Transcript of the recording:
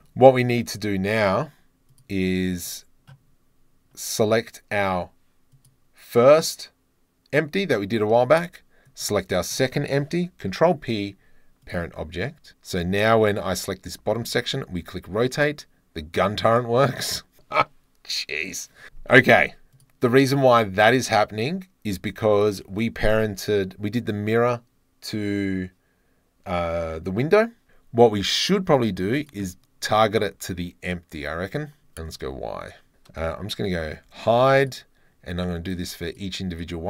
What we need to do now is select our first empty that we did a while back, select our second empty, Control P, parent object. So now when I select this bottom section, we click rotate, the gun turret works. Jeez. Okay, the reason why that is happening is because we did the mirror to the window. What we should probably do is target it to the empty, I reckon. And let's go Y. I'm just going to go hide, and I'm going to do this for each individual one.